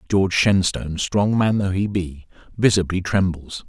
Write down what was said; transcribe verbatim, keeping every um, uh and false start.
George Shenstone, strong man though he be, visibly trembles.